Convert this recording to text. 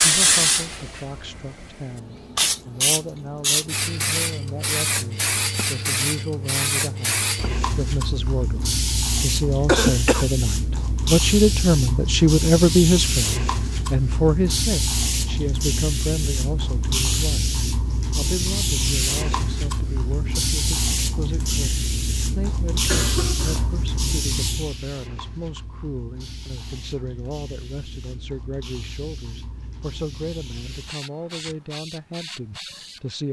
Ever hustled, the clock struck 10, and all that now lay between her and that refuge was the usual round of the house with Mrs. Wardrobe, to see all safe for the night. But she determined that she would ever be his friend, and for his sake she has become friendly also to his wife. How beloved he allows himself to be worshipped with his exquisite grace. Late Redcliffe had persecuted the poor Baroness most cruelly, considering all that rested on Sir Gregory's shoulders, for so great a man to come all the way down to Hampton to see